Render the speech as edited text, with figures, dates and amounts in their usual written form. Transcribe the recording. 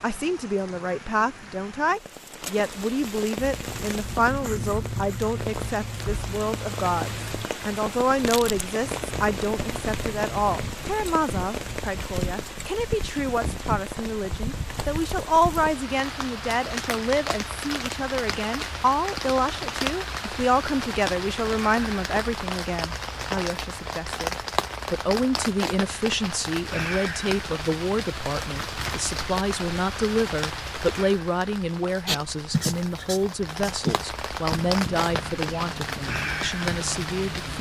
I seem to be on the right path, don't I? Yet, would you believe it, in the final result, I don't accept this world of gods. And although I know it exists, I don't accept it at all. Karamazov, cried Kolya, can it be true what's taught us in religion, that we shall all rise again from the dead and shall live and see each other again? All? Ilyasha too? If we all come together, we shall remind them of everything again, Alyosha suggested. But owing to the inefficiency and red tape of the War Department, the supplies were not delivered, but lay rotting in warehouses and in the holds of vessels, while men died for the want of them, and then a severe defeat.